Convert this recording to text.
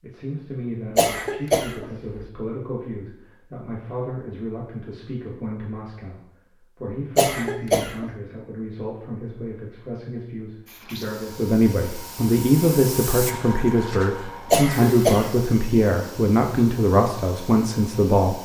It seems to me that, chiefly because of his political views, that my father is reluctant to speak of going to Moscow, for he foresees the encounters that would result from his way of expressing his views regardless of anybody. On the eve of his departure from Petersburg, Prince Andrew brought with him Pierre, who had not been to the Rostovs once since the ball.